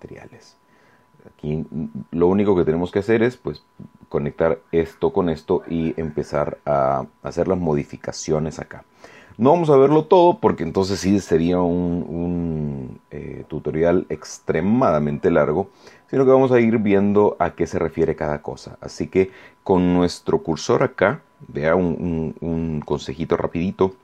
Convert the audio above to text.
materiales. Aquí lo único que tenemos que hacer es pues conectar esto con esto y empezar a hacer las modificaciones acá. No vamos a verlo todo porque entonces sí sería un tutorial extremadamente largo, sino que vamos a ir viendo a qué se refiere cada cosa. Así que con nuestro cursor acá, vea un consejito rapidito,